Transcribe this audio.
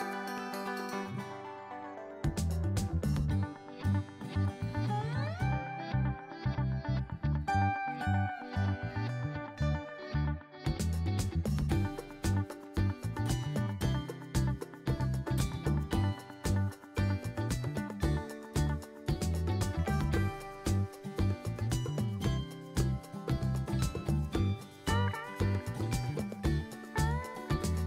(no speech)